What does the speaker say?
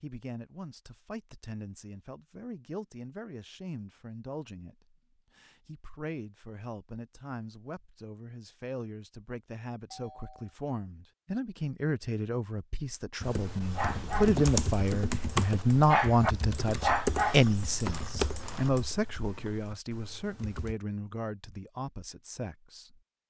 He began at once to fight the tendency and felt very guilty and very ashamed for indulging it. He prayed for help and at times wept over his failures to break the habit so quickly formed. Then I became irritated over a piece that troubled me, put it in the fire, and have not wanted to touch any since. My most sexual curiosity was certainly greater in regard to the opposite sex.